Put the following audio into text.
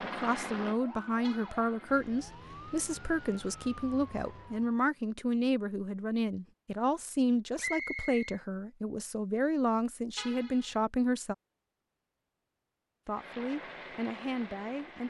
Across the road, behind her parlor curtains, Mrs. Perkins was keeping lookout and remarking to a neighbor who had run in. It all seemed just like a play to her. It was so very long since she had been shopping herself. Thoughtfully, and a handbag and